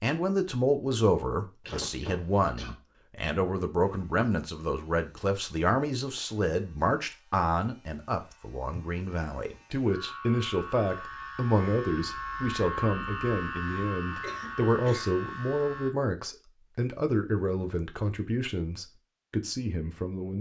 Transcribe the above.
And when the tumult was over, the sea had won, and over the broken remnants of those red cliffs the armies of Slid marched on and up the long green valley. To which initial fact, among others, we shall come again in the end. There were also moral remarks and other irrelevant contributions. Could see him from the window.